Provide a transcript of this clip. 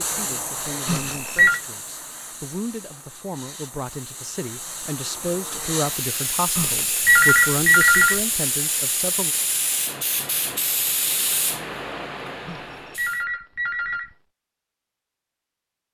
defeated the Cameroonian French troops, the wounded of the former were brought into the city and disposed throughout the different hospitals, which were under the superintendence of several...